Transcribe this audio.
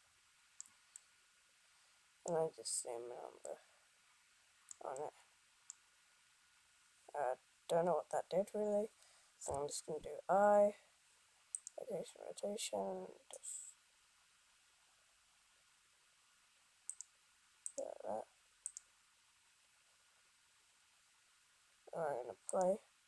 and I just same number on it. Don't know what that did really, so I'm just going to do I, rotation, just like that. I'm going to play.